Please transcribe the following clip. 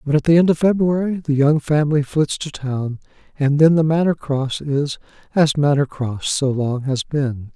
But at the end of February, the young family flits to town, and then the Manor Cross is as Manor Cross so long has been.